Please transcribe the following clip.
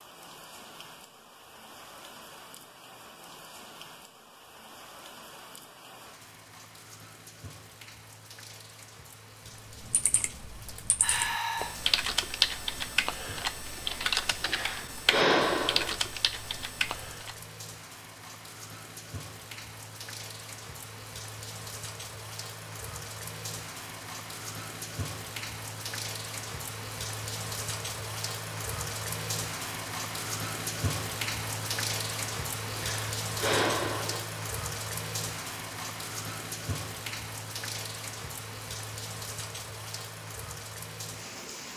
(no speech)